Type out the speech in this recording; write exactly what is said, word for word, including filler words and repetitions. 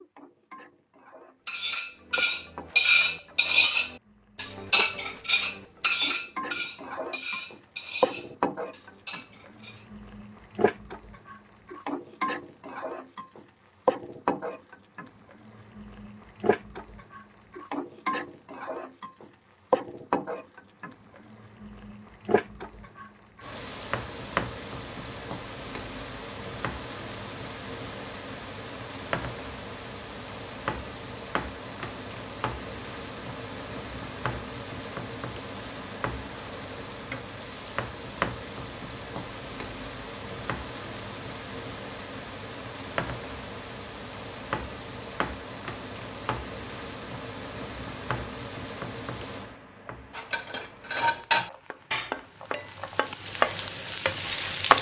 (no speech)